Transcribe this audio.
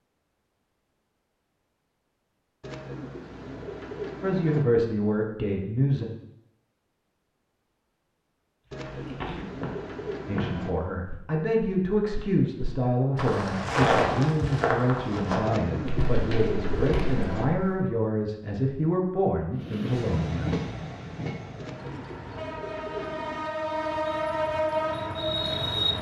Where's university work Dave Newsom? For her. I beg you to excuse the style of a woman which seems to correct you in volume, but he is as great an admirer of yours as if he were born into loneliness.